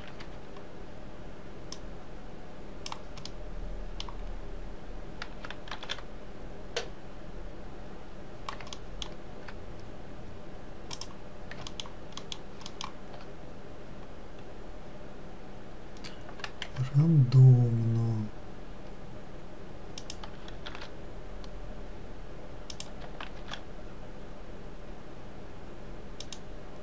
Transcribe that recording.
Рандомно.